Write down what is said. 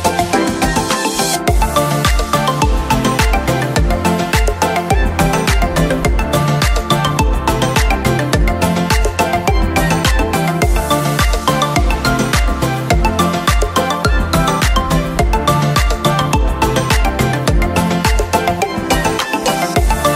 (no speech)